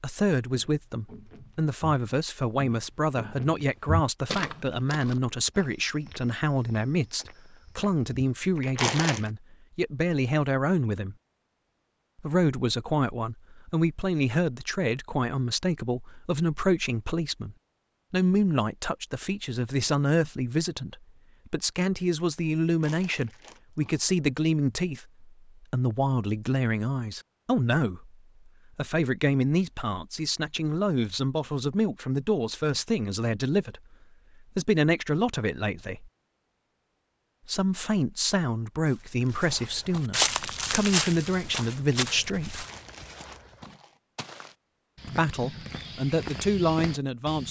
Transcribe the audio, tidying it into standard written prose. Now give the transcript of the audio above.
A third was with them, and the 5 of us, for Weymouth's brother had not yet grasped the fact that a man and not a spirit shrieked and howled in our midst, clung to the infuriated madman, yet barely held our own with him. The road was a quiet one, and we plainly heard the tread, quite unmistakable, of an approaching policeman. No moonlight touched the features of this unearthly visitant, but scanty as was the illumination, we could see the gleaming teeth and the wildly glaring eyes. Oh no! A favourite game in these parts is snatching loaves and bottles of milk from the doors first thing as they are delivered. There's been an extra lot of it lately. Some faint sound broke the impressive stillness, coming from the direction of the village street. Battle, and that the 2 lines and advance